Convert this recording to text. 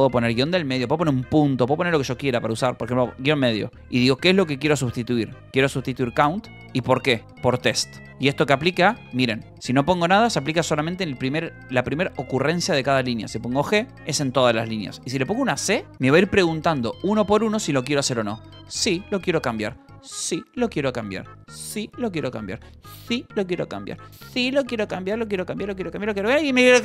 Puedo poner guión del medio, puedo poner un punto, puedo poner lo que yo quiera para usar, por ejemplo, guión medio. Y digo, ¿qué es lo que quiero sustituir? Quiero sustituir count. ¿Y por qué? Por test. Y esto que aplica, miren, si no pongo nada, se aplica solamente en la primera ocurrencia de cada línea. Si pongo G, es en todas las líneas. Y si le pongo una C, me va a ir preguntando uno por uno si lo quiero hacer o no. Sí, lo quiero cambiar. Sí, lo quiero cambiar. Sí, lo quiero cambiar. Sí, lo quiero cambiar. Sí, lo quiero cambiar, lo quiero cambiar, lo quiero cambiar, lo quiero cambiar. Y me